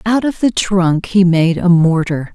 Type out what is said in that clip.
Out of the trunk he made a mortar.